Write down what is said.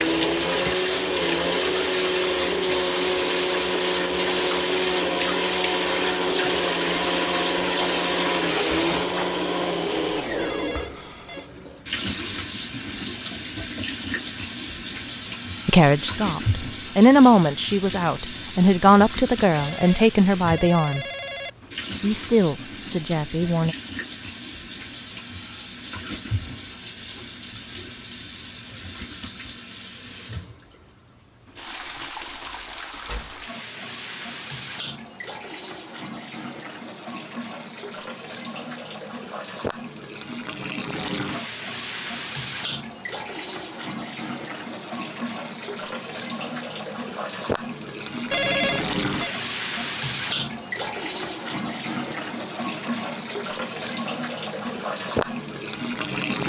The carriage stopped, and in a moment she was out, and had gone up to the girl and taken her by the arm. "Be still," said Jacky, warning.